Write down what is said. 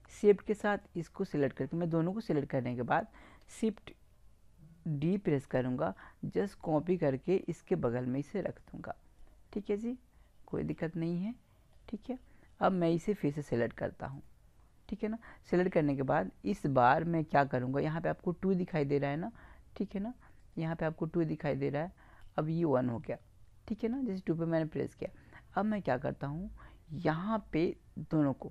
Shift के साथ इसको सिलेक्ट करके मैं दोनों को सिलेक्ट करने के बाद शिफ्ट डी प्रेस करूँगा, जस्ट कॉपी करके इसके बगल में इसे रख दूँगा। ठीक है जी, कोई दिक्कत नहीं है। ठीक है, अब मैं इसे फिर से सिलेक्ट करता हूँ। ठीक है ना, सिलेक्ट करने के बाद इस बार मैं क्या करूँगा, यहाँ पे आपको 2 दिखाई दे रहा है ना। ठीक है ना, यहाँ पे आपको 2 दिखाई दे रहा है, अब ये 1 हो गया। ठीक है ना, जैसे 2 पे मैंने प्रेस किया। अब मैं क्या करता हूँ, यहाँ पे दोनों को